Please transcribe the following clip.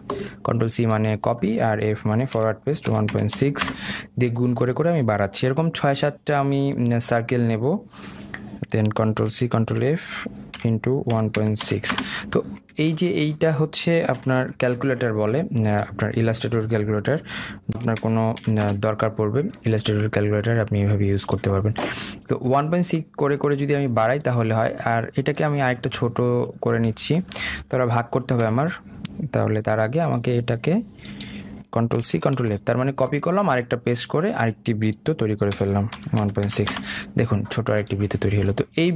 Control C মানে copy আর F মানে forward paste 1.6 দিয়ে গুণ করে করে আমি বাড়াচ্ছি। এরকম 6-7টা আমি সার্কেল নেব, দেন control C control F into 1.6। তো এই যে এইটা হচ্ছে আপনার ক্যালকুলেটর বলে, আপনার ইলাস্ট্রেটর ক্যালকুলেটর। আপনার কোনো দরকার পড়বে ইলাস্ট্রেটর ক্যালকুলেটর, আপনি এইভাবে ইউজ করতে পারবেন। তো 1.6 করে করে যদি আমি বাড়াই তাহলে হয়। আর এটাকে আমি আরেকটা ছোট করে নিচ্ছি, তারা ভাগ করতে হবে আমার। তাহলে তার আগে আমাকে এটাকে কন্ট্রোল সি কন্ট্রোল এফ, তার মানে কপি করলাম, আরেকটা পেস্ট করে আরেকটি বৃত্ত তৈরি করে ফেললাম 1.6। দেখুন ছোট আরেকটি বৃত্ত তৈরি হলো। তো এই